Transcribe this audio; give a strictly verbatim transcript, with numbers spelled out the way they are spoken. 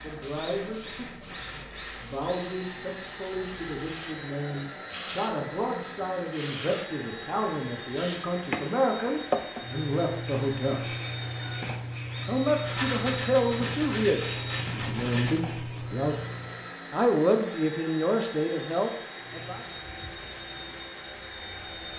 The driver bows respectfully to the wounded man, shot a broadside of invective howling at the unconscious American, and left the hotel. "Come up to the Hotel Vesuvius," he commanded. "Yes, I would, if in your state of health."